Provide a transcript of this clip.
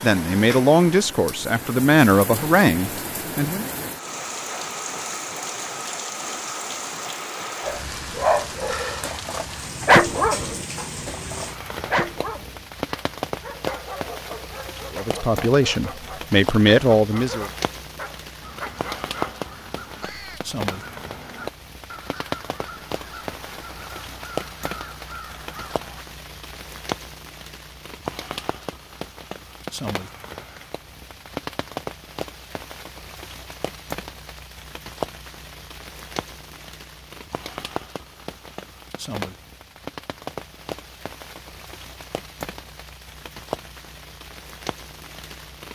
Then they made a long discourse after the manner of a harangue, and of its population may permit all the misery.